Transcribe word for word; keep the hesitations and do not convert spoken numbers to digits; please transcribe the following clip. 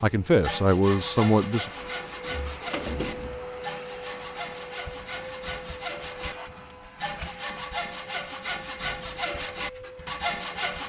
I confess I was somewhat disappointed.